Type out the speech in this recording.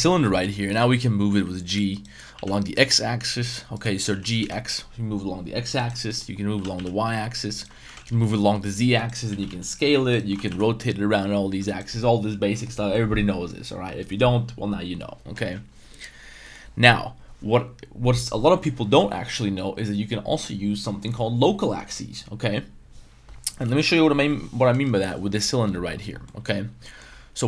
cylinder right here. Now we can move it with G along the x-axis. Okay, so GX, you move along the x-axis, you can move along the y-axis, you can move along the z-axis, and you can scale it, you can rotate it around all these axes, all this basic stuff. Everybody knows this, all right? If you don't, well, now you know, okay? Now, what a lot of people don't actually know is that you can also use something called local axes, okay? And let me show you what I mean by that with this cylinder right here, okay? So